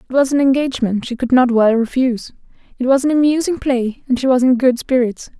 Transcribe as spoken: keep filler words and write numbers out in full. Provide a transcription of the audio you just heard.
It was an engagement she could not well refuse. It was an amusing play, and she was in good spirits.